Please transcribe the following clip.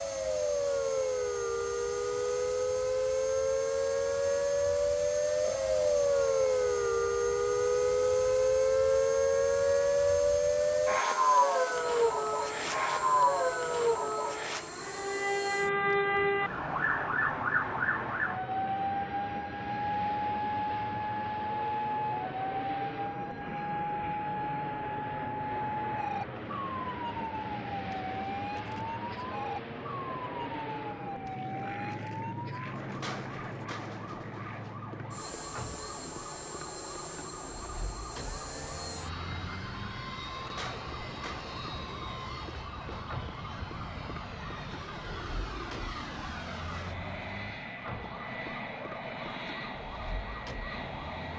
(no speech)